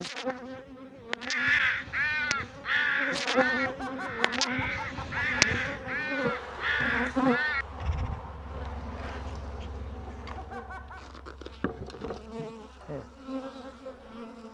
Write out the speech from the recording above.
(no speech)